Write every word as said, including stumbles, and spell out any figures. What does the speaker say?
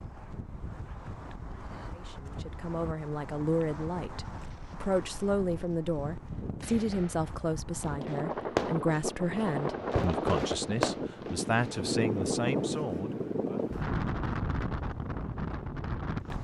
Which had come over him like a lurid light, approached slowly from the door, seated himself close beside her, and grasped her hand. Of consciousness was that of seeing the same sword.